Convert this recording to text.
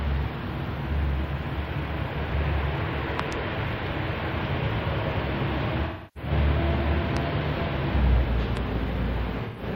(no speech)